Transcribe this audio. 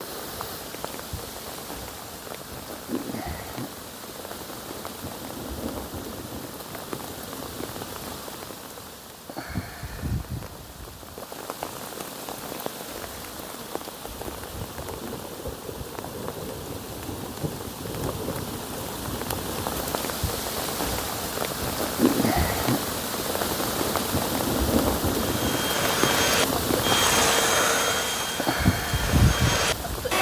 (no speech)